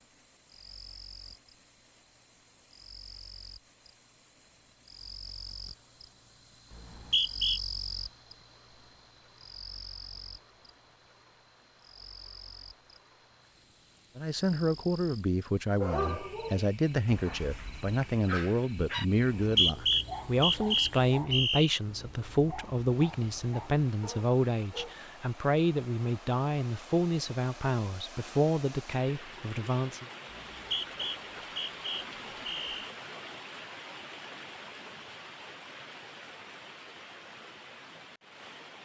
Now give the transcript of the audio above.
But I sent her a quarter of beef, which I won, as I did the handkerchief, by nothing in the world but mere good luck. We often exclaim in impatience at the thought of the weakness and dependence of old age, and pray that we may die in the fullness of our powers, before the decay of advancing.